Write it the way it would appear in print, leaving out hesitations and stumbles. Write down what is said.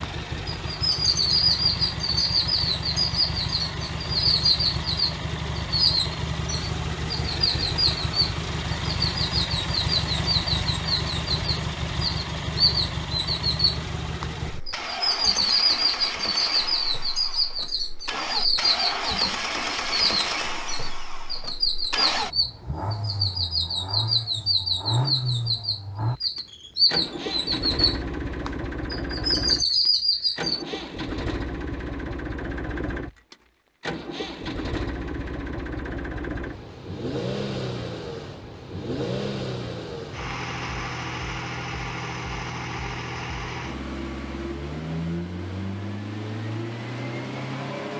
(no speech)